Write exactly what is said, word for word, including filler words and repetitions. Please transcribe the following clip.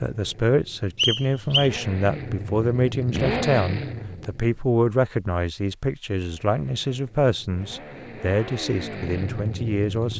that the spirits had given information that before the mediums left town, the people would recognize these pictures as likenesses of persons there deceased within twenty years or